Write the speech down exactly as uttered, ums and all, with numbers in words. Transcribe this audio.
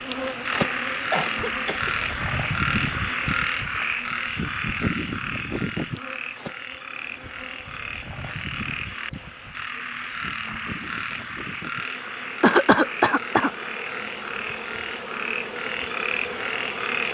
(no speech)